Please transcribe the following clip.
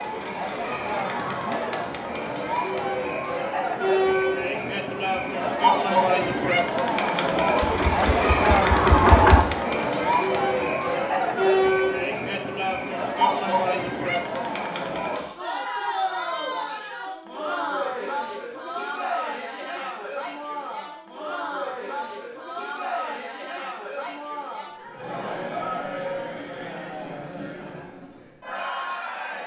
Good one by the press. Good one by the press.